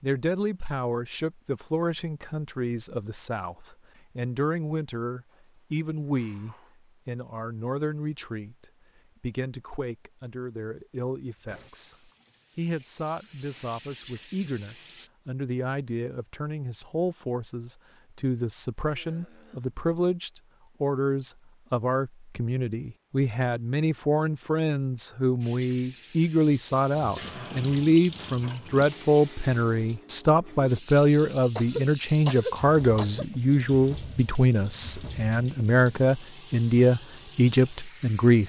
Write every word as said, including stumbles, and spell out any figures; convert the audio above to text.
Their deadly power shook the flourishing countries of the South, and during winter even we, in our northern retreat, began to quake under their ill effects. He had sought this office with eagerness, under the idea of turning his whole forces to the suppression of the privileged orders of our community. We had many foreign friends whom we eagerly sought out, and relieved from dreadful penury, stopped by the failure of the interchange of cargoes usual between us and America, India, Egypt, and Greece.